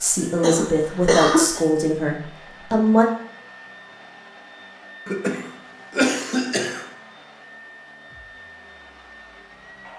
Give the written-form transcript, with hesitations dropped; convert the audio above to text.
see Elizabeth without scolding her. A month...